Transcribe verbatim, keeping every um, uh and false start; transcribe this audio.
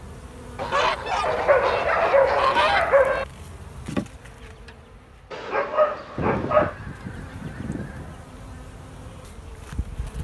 (no speech)